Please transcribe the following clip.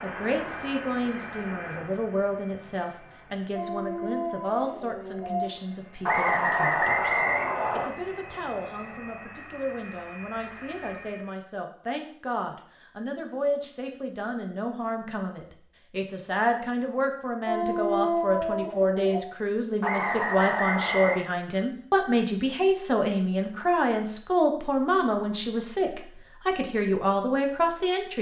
A great sea-going steamer is a little world in itself and gives one a glimpse of all sorts and conditions of people and characters. It's a bit of a towel hung from a particular window, and when I see it, I say to myself, thank God, another voyage safely done and no harm come of it. It's a sad kind of work for a man to go off for a 24 days cruise, leaving a sick wife on shore behind him. What made you behave so, Amy, and cry and scold poor Mamma when she was sick? I could hear you all the way across the entry.